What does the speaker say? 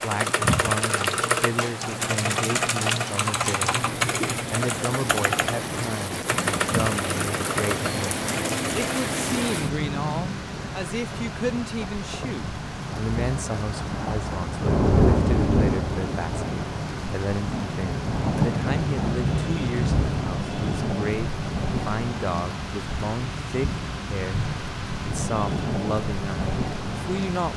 Flags were flung and fiddlers were playing gay tunes on the fiddle, and the drummer boy kept time and drummed with a great hand. It would seem, Greenall, as if you couldn't even shoot. When the men saw how surprised Launcelot lifted the lighter for their basket, they let him keep in. By the time he had lived 2 years in the house, he was a great, fine dog with long, thick hair and soft, loving eyes. If we do not